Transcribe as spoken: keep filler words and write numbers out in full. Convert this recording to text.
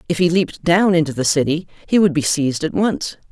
If he leaped down into the city, he would be seized at once.